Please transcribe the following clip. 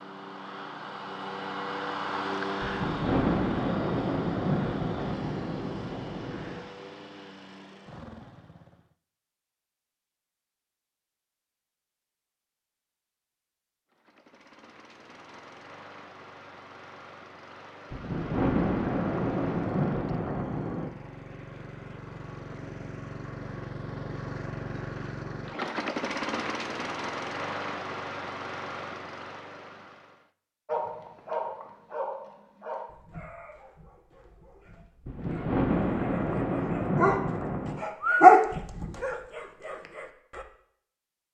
(no speech)